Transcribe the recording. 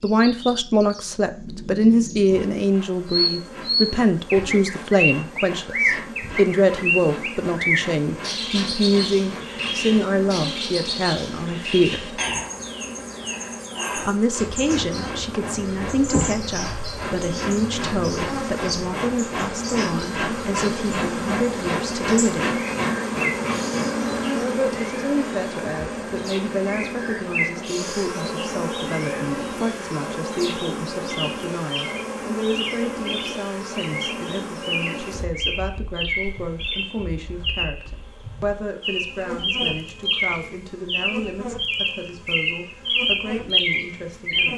The wine-flushed monarch slept, but in his ear an angel breathed, "Repent, or choose the flame, quenchless." In dread he woke, but not in shame, deep musing, "Sin I love, yet hell I fear." On this occasion, she could see nothing to catch up but a huge toad that was walking across the lawn as if he had 100 years to do it in. However, it is only fair to add that Lady Bellairs recognises the importance of self-development quite as much as the importance of self-denial, and there is a great deal of sound sense in everything that she says about the gradual growth and formation of character. However, Phyllis Brown has managed to crowd into the narrow limits at her disposal a great many interesting